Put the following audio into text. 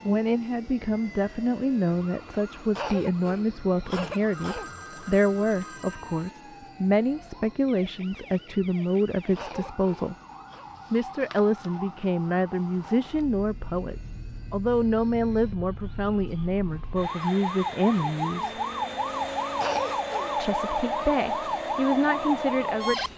When it had become definitely known that such was the enormous wealth inherited, there were, of course, many speculations as to the mode of its disposal. Mr. Ellison became neither musician nor poet, although no man lived more profoundly enamored both of music and the muse. Chesapeake Bay. He was not considered a rich